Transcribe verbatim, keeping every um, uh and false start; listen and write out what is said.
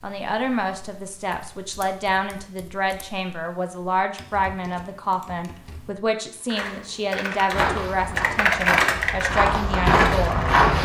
On the uttermost of the steps which led down into the dread chamber was a large fragment of the coffin, with which it seemed that she had endeavored to arrest attention by striking the iron door.